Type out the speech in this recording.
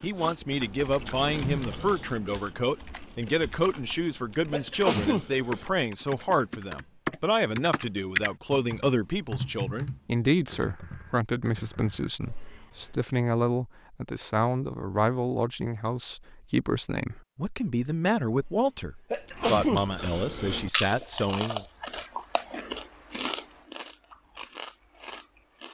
He wants me to give up buying him the fur-trimmed overcoat and get a coat and shoes for Goodman's children as they were praying so hard for them. But I have enough to do without clothing other people's children. Indeed, sir, grunted Mrs. Bensusan, stiffening a little at the sound of a rival lodging-house keeper's name. What can be the matter with Walter? Thought Mama Ellis as she sat sewing.